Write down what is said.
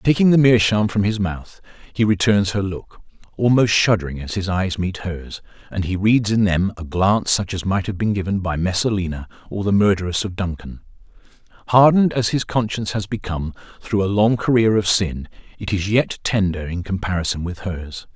Taking the meerschaum from his mouth, he returns her look, almost shuddering as his eyes meet hers, and he reads in them a glance such as might have been given by Messalina or the murderess of Duncan. Hardened as his conscience has become through a long career of sin, it is yet tender in comparison with hers.